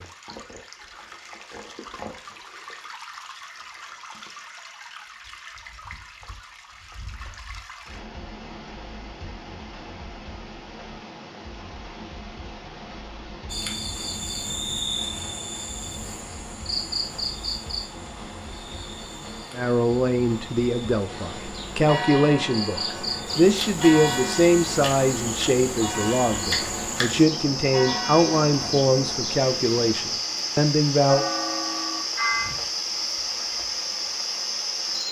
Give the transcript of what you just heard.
Narrow lane to the Adelphi. Calculation book. This should be of the same size and shape as the logbook. It should contain outline forms for calculation. Sending value.